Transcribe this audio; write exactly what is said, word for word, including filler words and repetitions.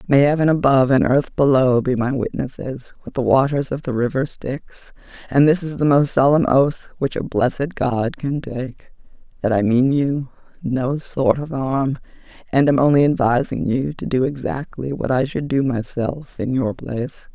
May heaven above and earth below be my witnesses, with the waters of the river Styx, and this is the most solemn oath which a blessed God can take, that I mean you no sort of harm, and am only advising you to do exactly what I should do myself in your place.